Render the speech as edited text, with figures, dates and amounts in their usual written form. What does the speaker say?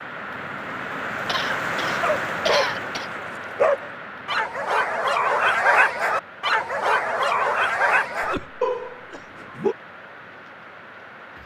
(no speech)